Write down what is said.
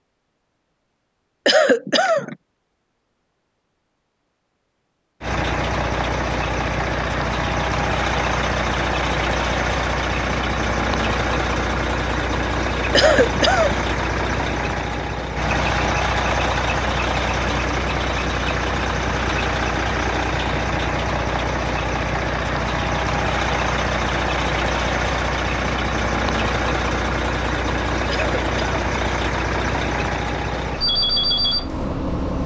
(no speech)